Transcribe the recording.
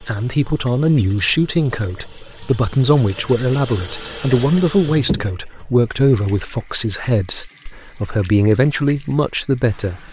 and he put on a new shooting coat, the buttons on which were elaborate, and a wonderful waistcoat worked over with foxes' heads, of her being eventually much the better